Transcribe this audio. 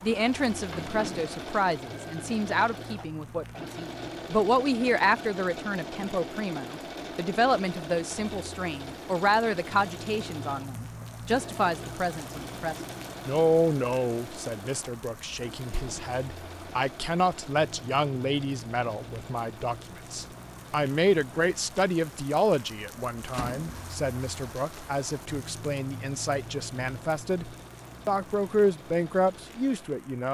The entrance of the Presto surprises and seems out of keeping with what we see. But what we hear after the return of Tempo Primo, the development of those simple strains, or rather the cogitations on them, justifies the presence of the Presto. No, said Mr. Brooks, shaking his head. I cannot let young ladies meddle with my documents. I made a great study of theology at one time, said Mr. Brooks, as if to explain the insight just manifested. Stockbrokers, bankrupts, used to it, you know.